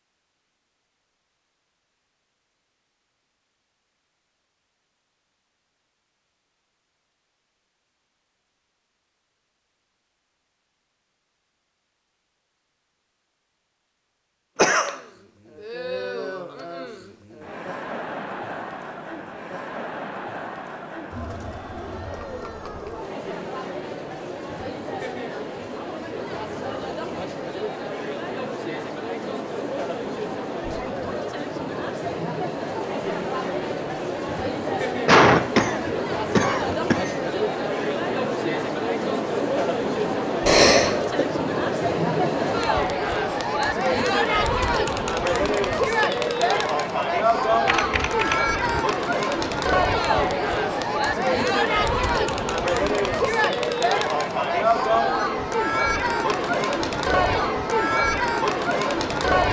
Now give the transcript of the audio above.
(no speech)